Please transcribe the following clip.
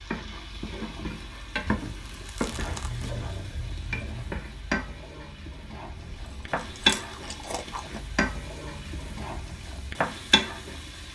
(no speech)